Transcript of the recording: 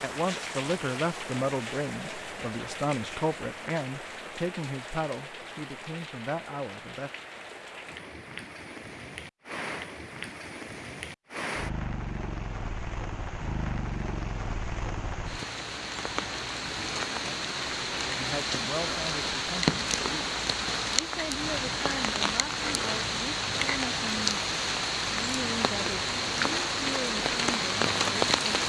At once the liquor left the muddled brain of the astonished culprit, and, taking his paddle, he became from that hour the best. He had some well-founded pretensions to eat. This idea of the time will not be out this time of the meaning that is here in London.